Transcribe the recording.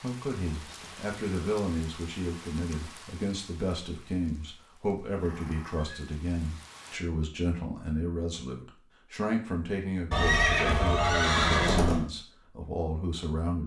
How could he, after the villainies which he had committed against the best of kings, hope ever to be trusted again? She was gentle and irresolute, shrank from taking a course to enter the sons of all who surrounded